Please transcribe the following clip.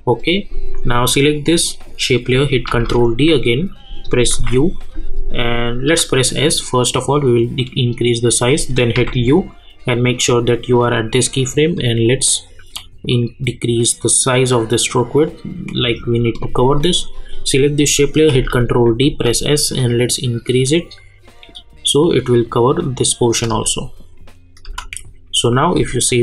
Okay, now select this shape layer, hit Ctrl D again, press U, and let's press S. First of all, we will increase the size, then hit U and make sure that you are at this keyframe, and let's decrease the size of the stroke width. Like we need to cover this. Select this shape layer, hit Ctrl D, press S, and let's increase it so it will cover this portion also. So now if you see